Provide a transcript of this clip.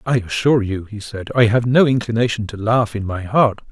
"I assure you," he said, "I have no inclination to laugh in my heart.